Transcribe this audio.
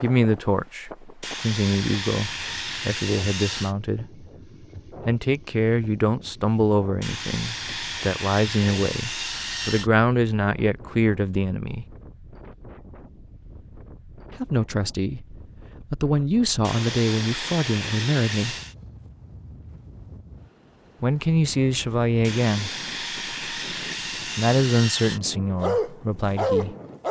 Give me the torch, continued Ugo, after they had dismounted. And take care you don't stumble over anything that lies in your way, for the ground is not yet cleared of the enemy. Have no trustee, but the one you saw on the day when you fraudulently married me. When can you see the Chevalier again? That is uncertain, Signor, replied he.